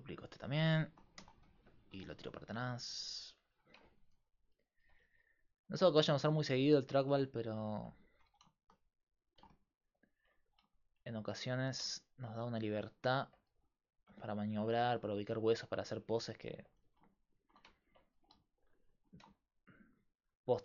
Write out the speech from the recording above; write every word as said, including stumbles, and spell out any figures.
Duplico este también. Y lo tiro para atrás. No es algo que vayan a usar muy seguido el trackball, pero en ocasiones nos da una libertad para maniobrar, para ubicar huesos, para hacer poses que